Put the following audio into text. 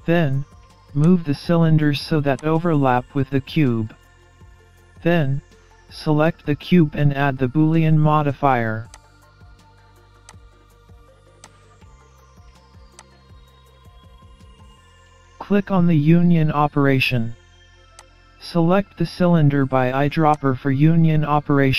Then, move the cylinders so that overlap with the cube. Then, select the cube and add the Boolean modifier. Click on the union operation. Select the cylinder by eyedropper for union operation.